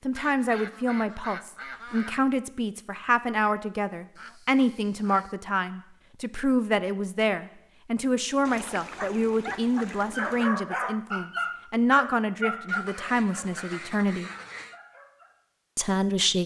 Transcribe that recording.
Sometimes I would feel my pulse and count its beats for half an hour together, anything to mark the time, to prove that it was there, and to assure myself that we were within the blessed range of its influence, and not gone adrift into the timelessness of eternity. His hand was shaking.